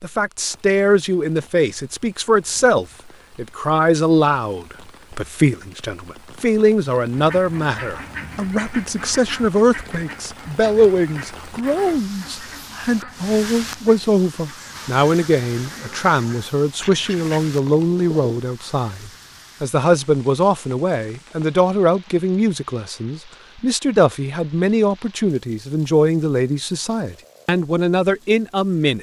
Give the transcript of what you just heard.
The fact stares you in the face. It speaks for itself. It cries aloud. But feelings, gentlemen, feelings are another matter. A rapid succession of earthquakes, bellowings, groans, and all was over. Now and again, a tram was heard swishing along the lonely road outside. As the husband was often away, and the daughter out giving music lessons, Mr. Duffy had many opportunities of enjoying the lady's society, and one another in a minute.